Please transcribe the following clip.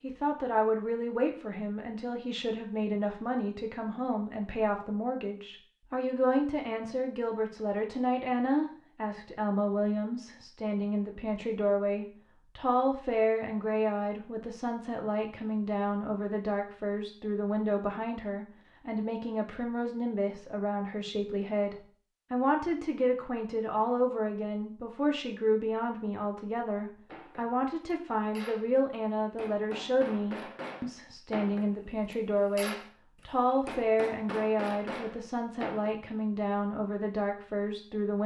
He thought that I would really wait for him until he should have made enough money to come home and pay off the mortgage. "Are you going to answer Gilbert's letter tonight, Anna?" asked Alma Williams, standing in the pantry doorway, tall, fair, and gray-eyed, with the sunset light coming down over the dark firs through the window behind her and making a primrose nimbus around her shapely head. I wanted to get acquainted all over again before she grew beyond me altogether. I wanted to find the real Anna the letters showed me, standing in the pantry doorway, tall, fair, and gray-eyed, with the sunset light coming down over the dark firs through the window.